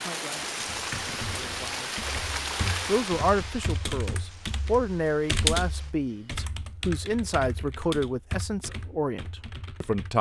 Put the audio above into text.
Those were artificial pearls, ordinary glass beads, whose insides were coated with essence of orient. From